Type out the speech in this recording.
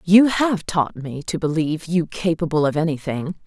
You have taught me to believe you capable of anything.